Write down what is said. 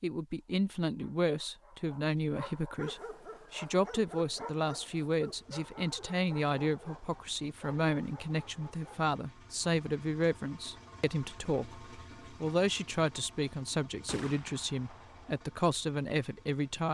It would be infinitely worse to have known you a hypocrite. She dropped her voice at the last few words, as if entertaining the idea of hypocrisy for a moment in connection with her father savoured of irreverence. Get him to talk. Although she tried to speak on subjects that would interest him, at the cost of an effort every time